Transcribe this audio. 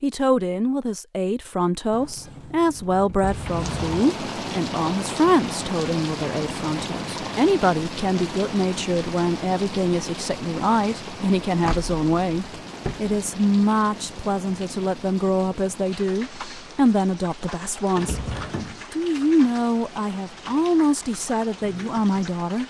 He towed in with his 8 front toes, as well-bred frogs do, and all his friends towed in with their 8 front toes. Anybody can be good-natured when everything is exactly right, and he can have his own way. It is much pleasanter to let them grow up as they do, and then adopt the best ones. Do you know, I have almost decided that you are my daughter?